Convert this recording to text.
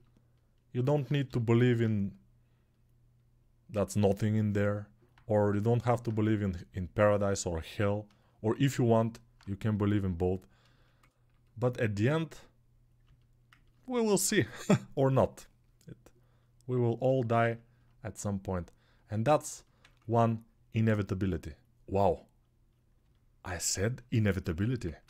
You don't need to believe in that's nothing in there, or you don't have to believe in paradise or hell, or if you want, you can believe in both. But at the end, we will see, or not. We will all die at some point, and that's one inevitability. Wow, I said inevitability.